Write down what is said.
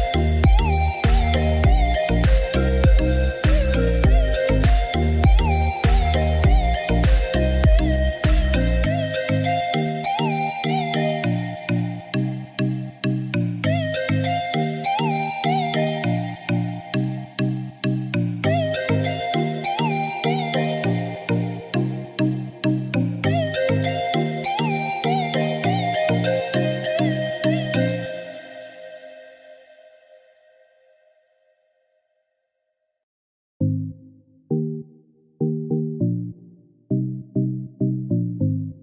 (no speech)